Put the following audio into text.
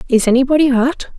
Is anybody hurt?